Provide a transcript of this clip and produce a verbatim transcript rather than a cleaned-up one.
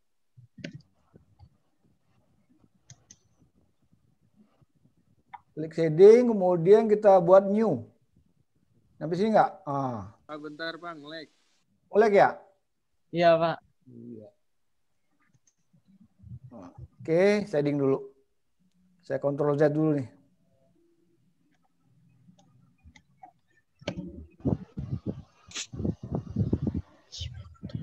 Klik shading, kemudian kita buat new. Sampai sini nggak? Ah. Pak, bentar Pak, nge-lag. Nge-lag ya? Iya Pak. Iya. Oke, shading dulu. Saya Ctrl Z dulu nih.